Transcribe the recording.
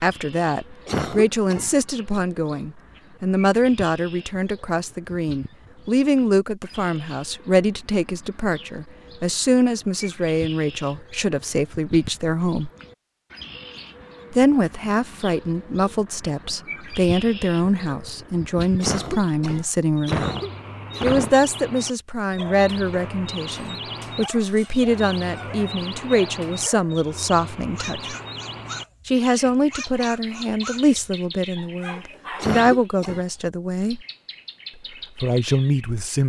After that, Rachel insisted upon going, and the mother and daughter returned across the green, leaving Luke at the farmhouse, ready to take his departure as soon as Mrs. Ray and Rachel should have safely reached their home. Then, with half-frightened, muffled steps, they entered their own house and joined Mrs. Prime in the sitting room. It was thus that Mrs. Prime read her recantation, which was repeated on that evening to Rachel with some little softening touch. "She has only to put out her hand the least little bit in the world, and I will go the rest of the way. For I shall meet with